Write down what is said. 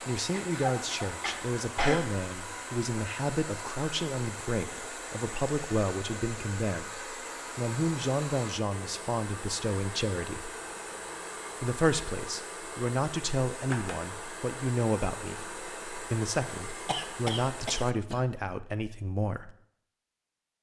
Near St. Regard's Church, there was a poor man who was in the habit of crouching on the brink of a public well which had been condemned, and on whom Jean Valjean was fond of bestowing charity. In the first place, you are not to tell anyone what you know about me. In the second, you are not to try to find out anything more.